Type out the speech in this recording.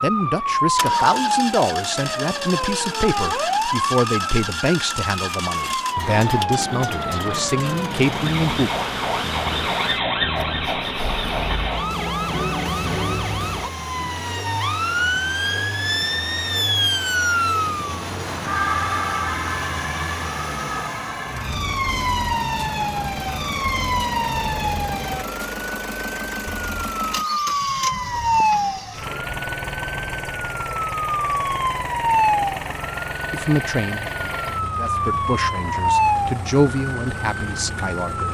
Then Dutch risked $1,000 sent wrapped in a piece of paper before they'd pay the banks to handle the money. The band had dismounted and were singing, capering, and whooping. From the train, desperate bushrangers to jovial and happy skylarkers.